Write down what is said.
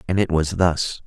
And it was thus.